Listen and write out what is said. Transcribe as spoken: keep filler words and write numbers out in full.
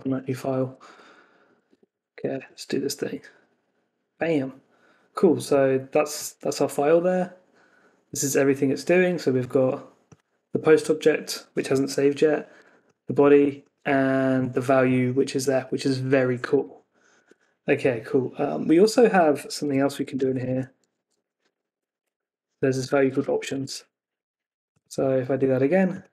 Format your file. Okay, let's do this thing. Bam. Cool. So that's that's our file there. This is everything it's doing. So we've got the post object, which hasn't saved yet, the body, and the value, which is there, which is very cool. Okay, cool. Um, we also have something else we can do in here. There's this value called options. So if I do that again,